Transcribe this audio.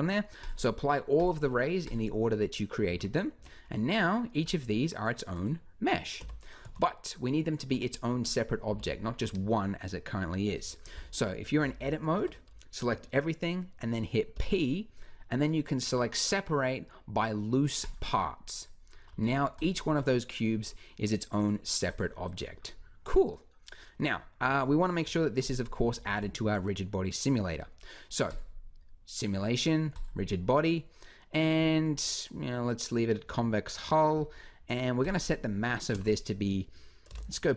there. So apply all of the rays in the order that you created them. And now each of these are its own mesh. But we need them to be its own separate object, not just one as it currently is. So if you're in edit mode, select everything and then hit P, and then you can select separate by loose parts. Now each one of those cubes is its own separate object. Cool. Now we want to make sure that this is of course added to our rigid body simulator. So simulation, rigid body, and let's leave it at convex hull. And we're going to set the mass of this to be, let's go